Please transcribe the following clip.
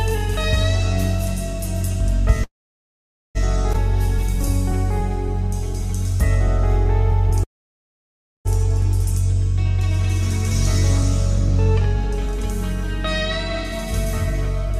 (no speech)